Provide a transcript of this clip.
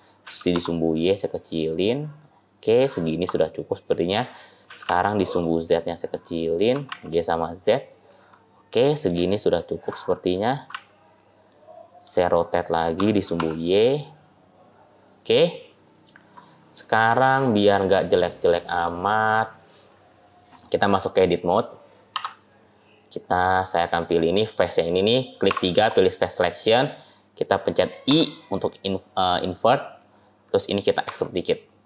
Terus disumbu Y saya kecilin. Oke, segini sudah cukup sepertinya. Sekarang disumbu Z-nya saya kecilin. Y sama Z. Oke, segini sudah cukup sepertinya. Saya rotate lagi disumbu Y. Oke. Sekarang biar nggak jelek-jelek amat, kita masuk ke edit mode. Saya akan pilih ini face yang ini nih, klik 3, pilih face selection. Kita pencet I untuk invert. Terus ini kita extrude dikit.